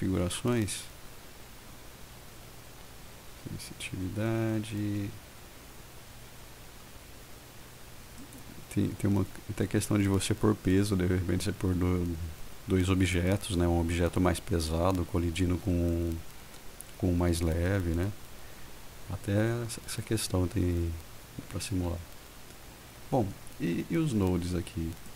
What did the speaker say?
configurações, sensitividade, tem uma até questão de você pôr peso, de repente você pôr dois objetos, né, um objeto mais pesado colidindo com o mais leve, né, até essa questão tem para simular. Bom, e os nodes aqui?